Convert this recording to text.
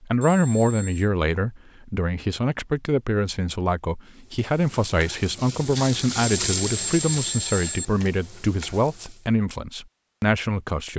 And rather more than a year later, during his unexpected appearance in Sulaco, he had emphasized his uncompromising attitude with the freedom of sincerity permitted to his wealth and influence. National costume.